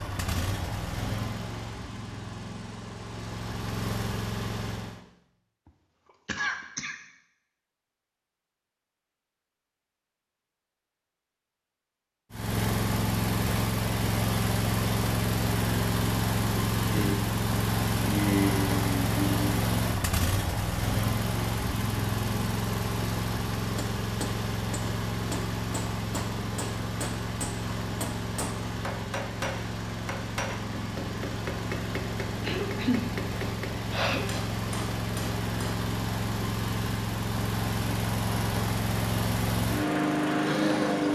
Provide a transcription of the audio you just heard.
(no speech)